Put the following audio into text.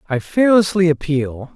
I fearlessly appeal